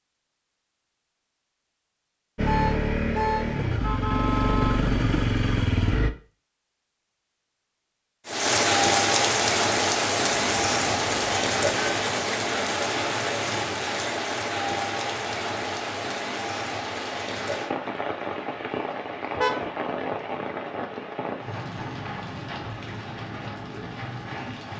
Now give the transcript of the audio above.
(no speech)